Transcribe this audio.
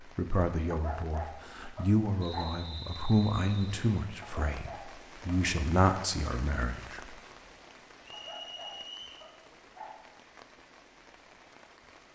replied the young dwarf. "You are a rival of whom I am too much afraid. You shall not see our marriage."